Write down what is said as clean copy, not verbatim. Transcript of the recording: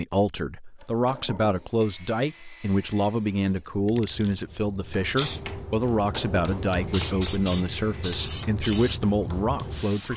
altered. The rocks about a closed dike, in which lava began to cool as soon as it filled the fissure, or the rocks about a dike which opened on the surface and through which the molten rock flowed for